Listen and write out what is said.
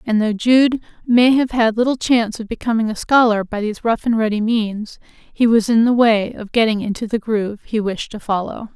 And though Jude may have had little chance of becoming a scholar by these rough and ready means, he was in the way of getting into the groove he wished to follow.